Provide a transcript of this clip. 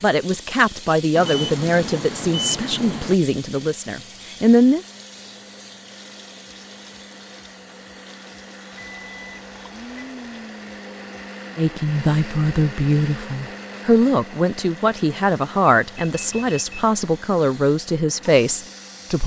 but it was capped by the other with a narrative that seemed especially pleasing to the listener. And then this... making thy brother beautiful. Her look went to what he had of a heart, and the slightest possible color rose to his face.